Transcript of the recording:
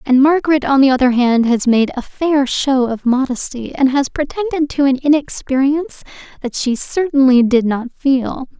And Margaret, on the other hand, has made a fair show of modesty and has pretended to an inexperience that she certainly did not feel.